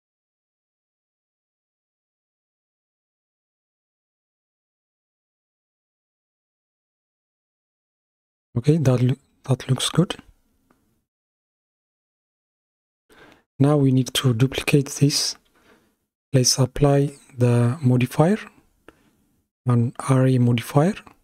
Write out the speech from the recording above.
Okay, that looks good. Now we need to duplicate this. Let's apply the modifier, an array modifier.